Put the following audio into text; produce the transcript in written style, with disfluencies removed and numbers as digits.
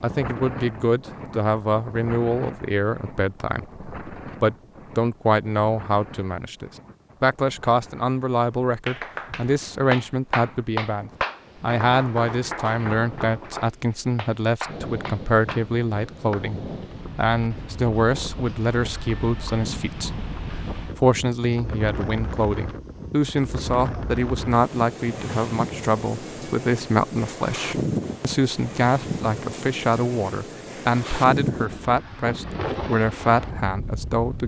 I think it would be good to have a renewal of ear at bedtime, but don't quite know how to manage this. Backlash caused an unreliable record, and this arrangement had to be abandoned. I had by this time learned that Atkinson had left with comparatively light clothing, and still worse, with leather ski boots on his feet. Fortunately, he had wind clothing. Lucien foresaw that he was not likely to have much trouble with this mountain of flesh. Susan gasped like a fish out of water, and patted her fat breast with her fat hand as though to